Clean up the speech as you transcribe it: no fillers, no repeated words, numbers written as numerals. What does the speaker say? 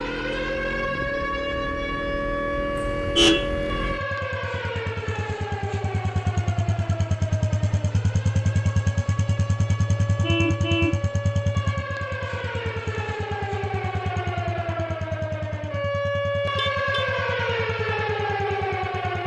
(no speech)